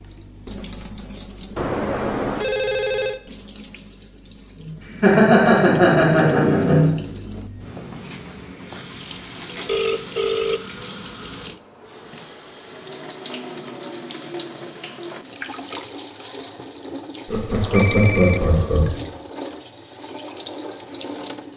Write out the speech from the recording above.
(no speech)